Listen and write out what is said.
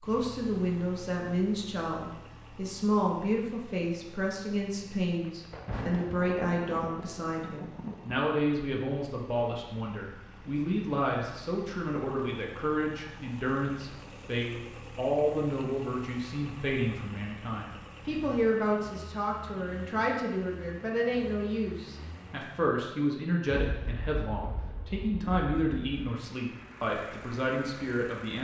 Close to the window sat Min's child, his small, beautiful face pressed against the panes, and the bright-eyed dog beside him. Nowadays we have almost abolished wonder. We lead lives so trim and orderly that courage, endurance, faith, all the noble virtues seem fading from mankind. People hereabouts has talked to her and tried to do her good, but it ain't no use. At first he was energetic and headlong, taking time neither to eat nor sleep. The presiding spirit of the